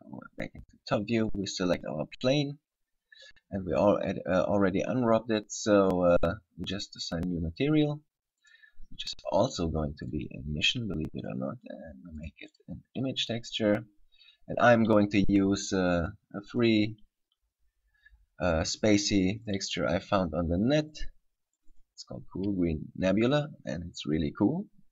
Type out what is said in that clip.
back into top view, we select our plane, and we already unwrapped it, so we just assign new material, which is also going to be an emission, believe it or not, and we make it an image texture. And I'm going to use a free spacey texture I found on the net. It's called Cool Green Nebula, and it's really cool.